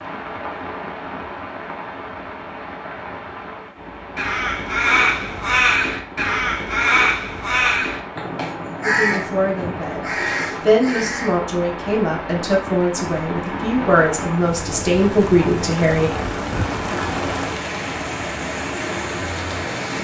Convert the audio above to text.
Before they bed. Then Mrs. Mountjoy came up and took Florence away, with a few words of most disdainful greeting to Harry.